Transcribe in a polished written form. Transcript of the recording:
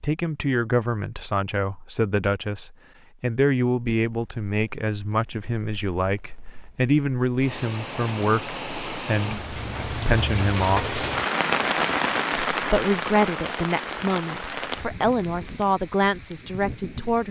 "Take him to your government, Sancho," said the Duchess, "and there you will be able to make as much of him as you like, and even release him from work and pension him off." But regretted it the next moment, for Elinor saw the glances directed toward